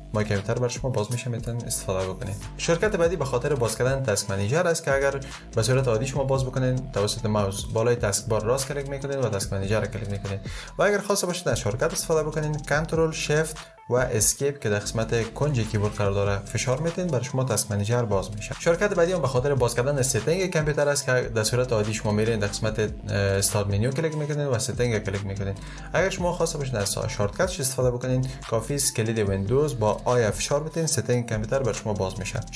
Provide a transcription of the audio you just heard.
ما کمتر بر شما باز میشه میتونید استفاده بکنید. شرکت بعدی به خاطر باز کردن تاسک منیجر است که اگر به صورت عادی شما باز بکنید توسط ماوس بالای تاسک بار راست کلیک میکنید و تاسک منیجر را کلیک میکنید و اگر خواسته باشید از شورتکت استفاده بکنید کنترل شیفت و اسکیپ که در قسمت کنج کیبورد قرار داره فشار میتین برای شما تاسک منیجر باز میشه. شرکت بعدی هم به خاطر باز کردن ستینگ کامپیوتر است که در صورت عادی شما میرین در قسمت استارت منیو کلیک میکنید و ستینگ کلیک میکنید. اگر شما خواسته باشید از شورتکتش استفاده بکنید کافی است کلید ویندوز با آی فشار بتین ستینگ کامپیوتر برای شما باز میشه.